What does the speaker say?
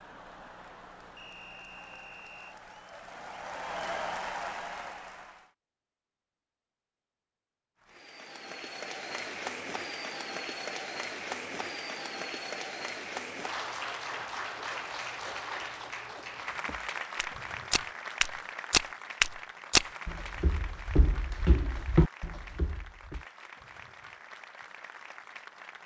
(no speech)